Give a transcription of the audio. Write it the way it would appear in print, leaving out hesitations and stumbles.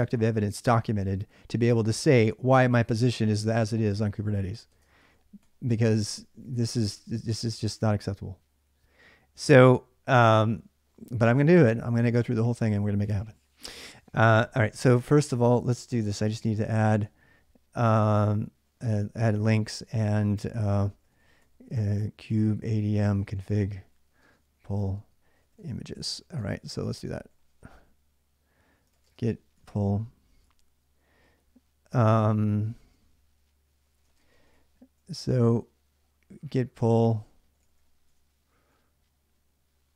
objective evidence documented to be able to say why my position is as it is on Kubernetes, because this is just not acceptable. So, but I'm going to do it. I'm going to go through the whole thing and we're going to make it happen. All right. So first of all, let's do this. I just need to add links and kubeadm config pull images. All right. So let's do that. Git pull. So git pull